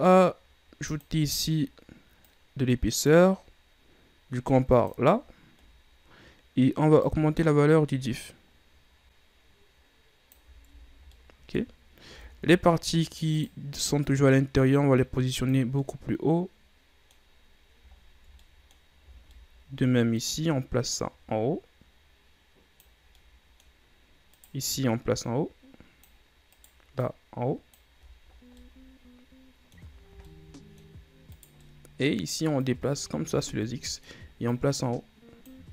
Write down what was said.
ajouter ici de l'épaisseur. Du coup, on part là. Et on va augmenter la valeur du diff. Ok. Les parties qui sont toujours à l'intérieur, on va les positionner beaucoup plus haut. De même ici, on place ça en haut. Ici, on place en haut. Là, en haut. Et ici, on déplace comme ça sur les X. Et on place en haut.